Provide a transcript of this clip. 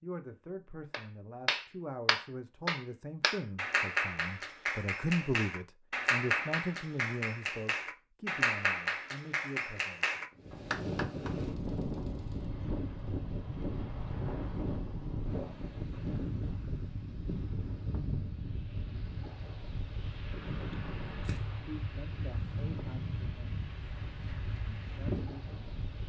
You are the third person in the last 2 hours who has told me the same thing, said Simon, but I couldn't believe it, and dismounting from the mule he spoke, keep the animal, and make you a present.